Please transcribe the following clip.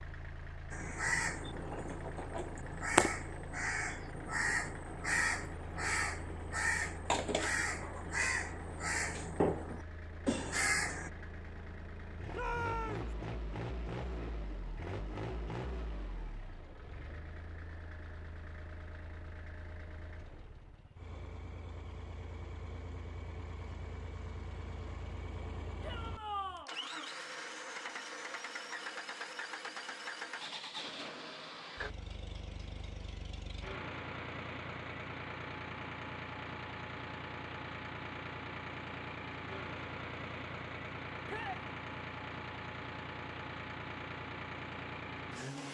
(no speech)